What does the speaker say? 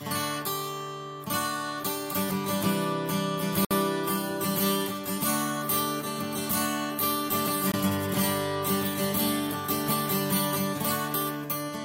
(no speech)